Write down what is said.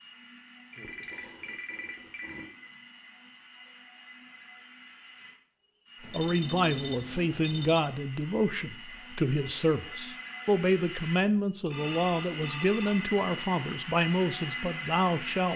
A revival of faith in God and devotion to his service. Obey the commandments of the law that was given unto our fathers by Moses, but thou shalt